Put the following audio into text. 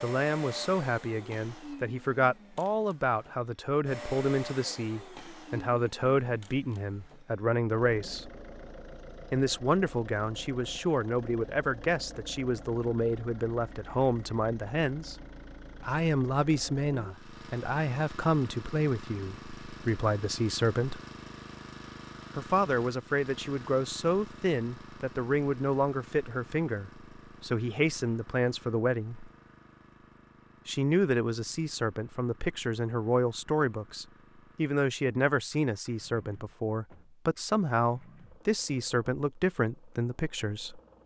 The lamb was so happy again that he forgot all about how the toad had pulled him into the sea and how the toad had beaten him at running the race. In this wonderful gown, she was sure nobody would ever guess that she was the little maid who had been left at home to mind the hens. "I am Labismena, and I have come to play with you," replied the sea serpent. Her father was afraid that she would grow so thin that the ring would no longer fit her finger, so he hastened the plans for the wedding. She knew that it was a sea serpent from the pictures in her royal storybooks, even though she had never seen a sea serpent before, but somehow this sea serpent looked different than the pictures.